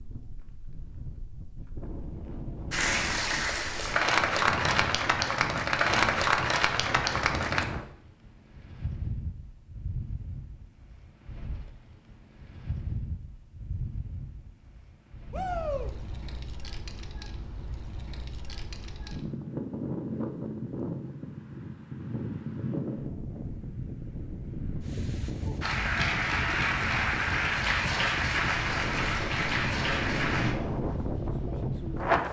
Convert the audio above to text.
(no speech)